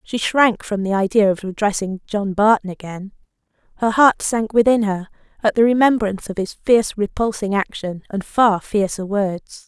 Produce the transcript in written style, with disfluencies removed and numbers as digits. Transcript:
She shrank from the idea of addressing John Barton again. Her heart sank within her at the remembrance of his fierce repulsing action and far fiercer words.